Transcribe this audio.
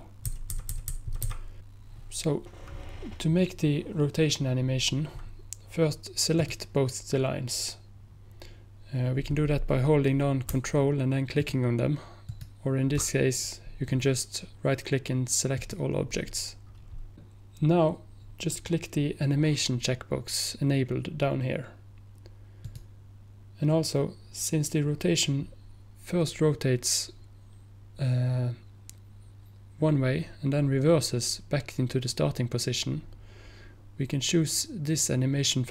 So to make the rotation animation, first select both the lines. We can do that by holding down Control and then clicking on them, or in this case you can just right click and select all objects. Now just click the animation checkbox enabled down here. And also, since the rotation first rotates one way and then reverses back into the starting position, we can choose this animation